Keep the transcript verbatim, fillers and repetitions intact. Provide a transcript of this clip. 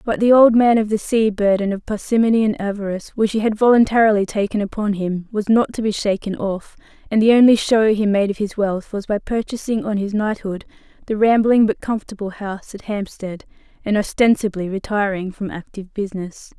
But the old man of the sea burden of parsimony and avarice, which he had voluntarily taken upon him, was not to be shaken off, and the only show he made of his wealth was by purchasing on his knighthood the rambling but comfortable house at Hampstead, and ostensibly retiring from active business.